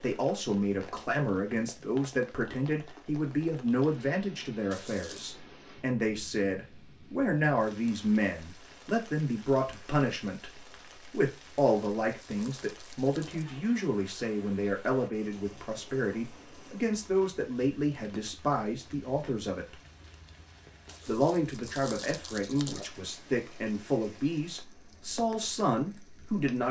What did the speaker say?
They also made a clamor against those that pretended he would be of no advantage to their affairs. And they said, Where now are these men? Let them be brought to punishment, with all the like things that multitudes usually say when they are elevated with prosperity against those that lately had despised the authors of it. Belonging to the tribe of Ephraim, which was thick and full of bees, Saul's son, who did not